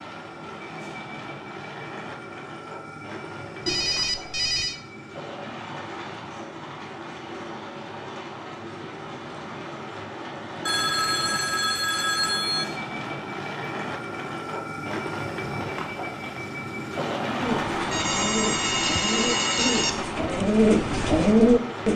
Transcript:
(no speech)